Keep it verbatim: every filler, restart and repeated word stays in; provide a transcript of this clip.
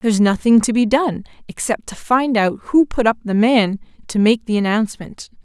There's nothing to be done except to find out who put up the man to make the announcement.